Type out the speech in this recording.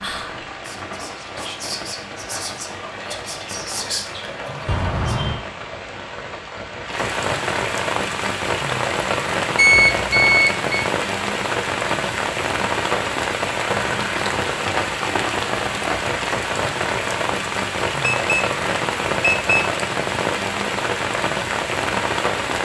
(no speech)